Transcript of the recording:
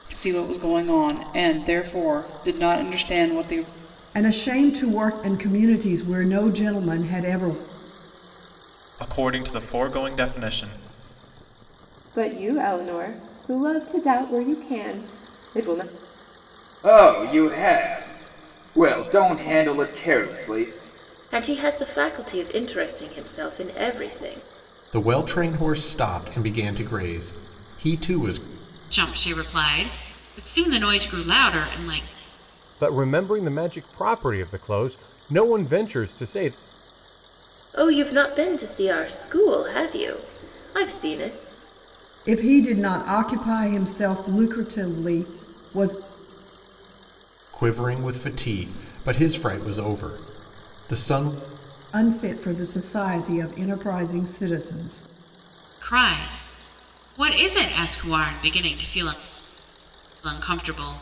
see what was going on, and, therefore, did not understand what the... And ashamed to work in communities where no gentleman had ever... According to the foregoing definition. But you, Eleanor, who love to doubt where you can, it will not... Oh, you have? Well, don't handle it carelessly. And he has the faculty of interesting himself in everything. The well-trained horse stopped and began to graze. He too was... Jump, she replied. But soon the noise grew louder and like... But remembering the magic property of the clothes, no one ventures to say... Oh, you've not been to see our school, have you? I've seen it. If he did not occupy himself lucratively, was... Quivering with fatigue, but his fright was over. The sun... Unfit for the society of enterprising citizens. Cries. What is it? Asked Warren, beginning to feel uncomfortable.